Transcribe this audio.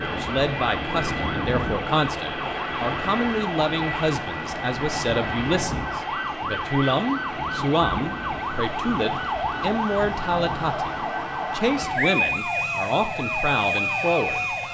led by custom and therefore constant, are commonly loving husbands, as was said of Ulysses, betulam suam praetulit immortalitatem. Chaste women are often proud and froward.